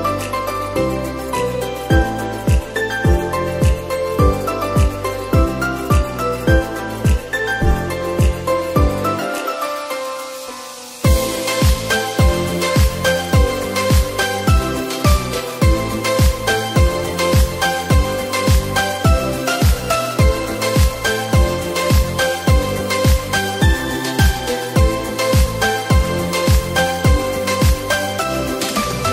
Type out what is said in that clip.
(no speech)